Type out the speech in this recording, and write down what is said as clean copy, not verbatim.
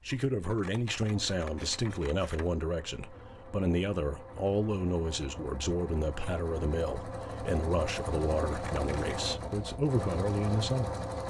She could have heard any strange sound distinctly enough in one direction, but in the other, all low noises were absorbed in the patter of the mill and the rush of the water down the race. It's overcome early in the summer.